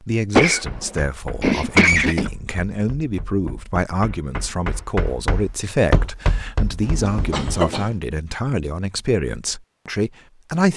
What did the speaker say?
The existence, therefore, of any being can only be proved by arguments from its cause or its effect, and these arguments are founded entirely on experience, and I